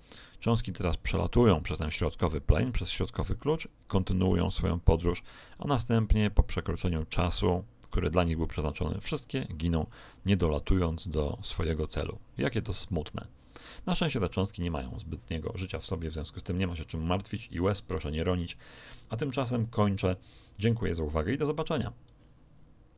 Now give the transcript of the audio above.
Cząstki teraz przelatują przez ten środkowy plane, przez środkowy klucz, kontynuują swoją podróż, a następnie po przekroczeniu czasu, który dla nich był przeznaczony, wszystkie giną, nie dolatując do swojego celu. Jakie to smutne. Na szczęście te cząstki nie mają zbytniego życia w sobie, w związku z tym nie ma się czym martwić i łez proszę nie ronić. A tymczasem kończę. Dziękuję za uwagę i do zobaczenia.